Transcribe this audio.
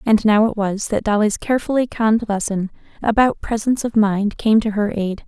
And now it was that Dolly's carefully conned lesson about presence of mind came to her aid.